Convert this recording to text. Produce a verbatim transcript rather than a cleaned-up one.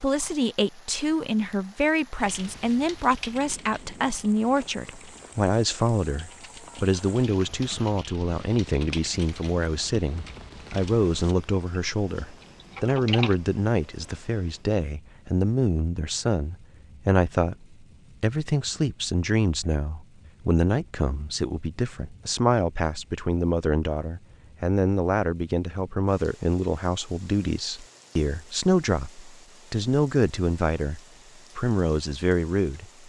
Felicity ate two in her very presence and then brought the rest out to us in the orchard. My eyes followed her, but as the window was too small to allow anything to be seen from where I was sitting, I rose and looked over her shoulder. Then I remembered that night is the fairies' day, and the moon their sun, and I thought, everything sleeps and dreams now. When the night comes, it will be different. A smile passed between the mother and daughter, and then the latter began to help her mother in little household duties. Here, Snowdrop. 'Tis no good to invite her. Primrose is very rude.